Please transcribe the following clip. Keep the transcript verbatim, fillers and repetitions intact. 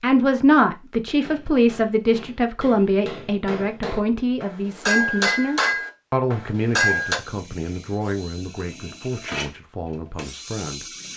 and was not the Chief of Police of the District of Columbia a direct appointee of these same commissioners? Otto had communicated to the company in the drawing room the great good fortune which had fallen upon his friend.